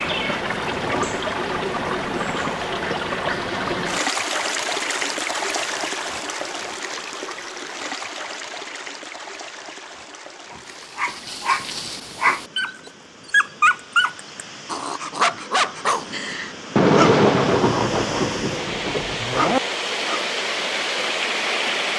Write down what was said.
(no speech)